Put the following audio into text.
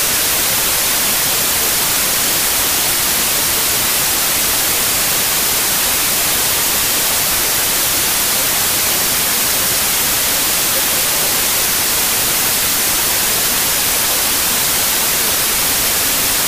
(no speech)